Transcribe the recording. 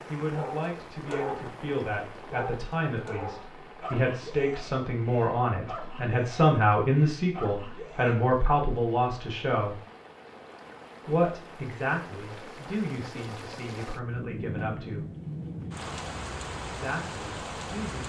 He would have liked to be able to feel that, at the time at least, he had staked something more on it, and had somehow, in the sequel, had a more palpable loss to show. What, exactly, do you seem to see me permanently given up to? Exactly, do you